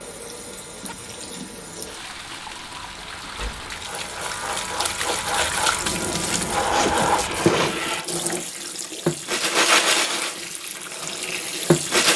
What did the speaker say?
(no speech)